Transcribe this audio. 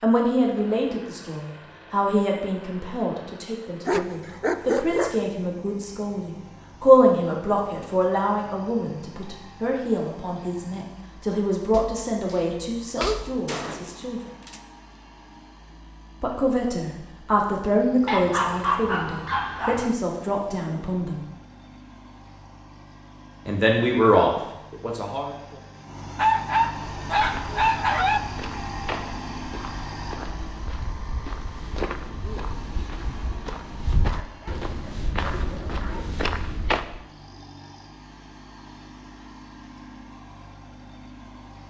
And when he had related the story, how he had been compelled to take them to the wood, the Prince gave him a good scolding, calling him a blockhead for allowing a woman to put her heel upon his neck till he was brought to send away 2 such fools as his children. But Corvetto, after throwing the clothes out of the window, let himself drop down upon them. And then we were off. It was a hard pull.